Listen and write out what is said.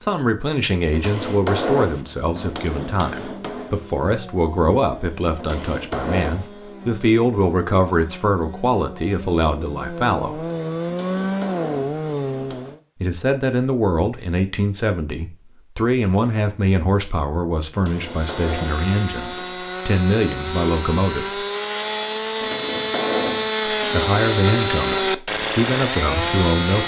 Some replenishing agents will restore themselves if given time. The forest will grow up if left untouched by man. The field will recover its fertile quality if allowed to lie fallow. It is said that in the world, in 1870, 3.5 million horsepower was furnished by stationary engines, 10 millions by locomotives. The higher the income, even of those who own no